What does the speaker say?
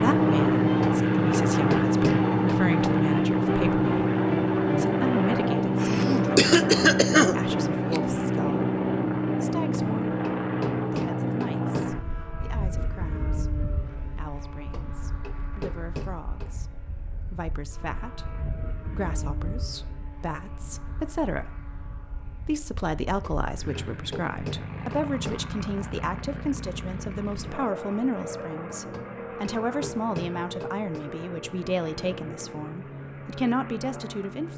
That man, said Mrs. Young husband, referring to the manager of the paper mill, is an unmitigated scoundrel. Ashes of wolf's skull, stag's horn, the heads of mice, the eyes of crabs, owl's brains, liver of frogs, viper's fat, grasshoppers, bats, etc. These supply the alkalis which were prescribed, a beverage which contains the active constituents of the most powerful mineral springs, and however small the amount of iron may be which we daily take in this form, it cannot be destitute of influence